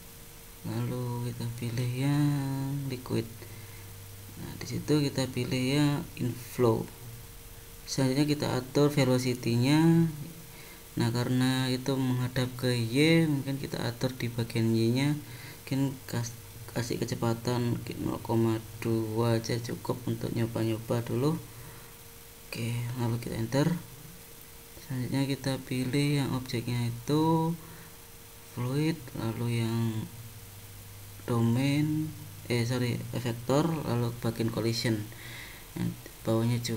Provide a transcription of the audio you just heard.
lalu kita pilih yang liquid. Nah, di situ kita pilih yang inflow. Selanjutnya kita atur velocity-nya. Nah, karena itu menghadap ke Y, mungkin kita atur di bagian Y-nya, mungkin kasih kecepatan 0,2 aja cukup untuk nyoba-nyoba dulu. Oke, lalu kita enter. Selanjutnya kita pilih yang objeknya itu fluid, lalu yang domain efektor, lalu bagian collision. Yang bawahnya juga